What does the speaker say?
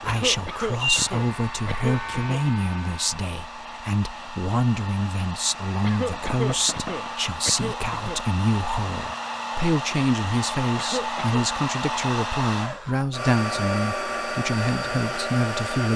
I shall cross over to Herculaneum this day, and, wandering thence along the coast, shall seek out a new hole. Pale change in his face, and his contradictory reply roused doubts in me, which I had hoped never to feel